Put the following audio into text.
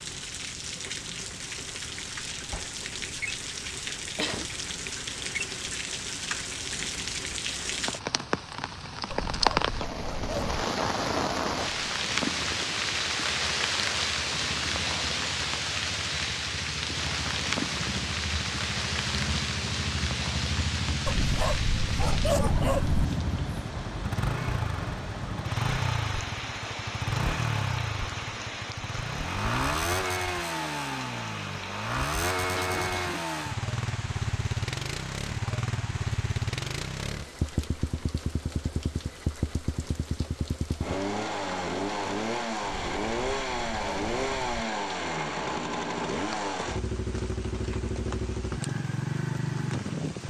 (no speech)